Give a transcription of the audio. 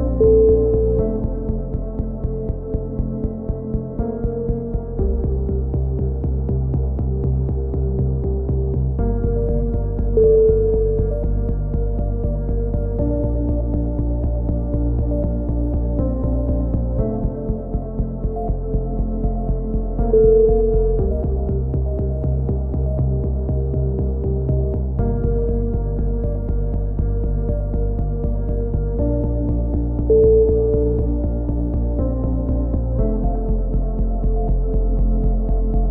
(no speech)